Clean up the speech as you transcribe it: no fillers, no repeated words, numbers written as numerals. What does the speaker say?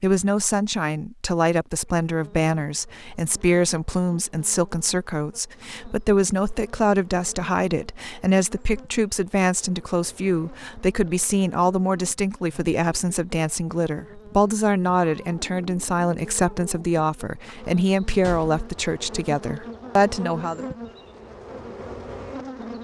There was no sunshine to light up the splendor of banners and spears and plumes and silken surcoats, but there was no thick cloud of dust to hide it, and as the picked troops advanced into close view, they could be seen all the more distinctly for the absence of dancing glitter. Baldassare nodded and turned in silent acceptance of the offer, and he and Piero left the church together. Glad to know how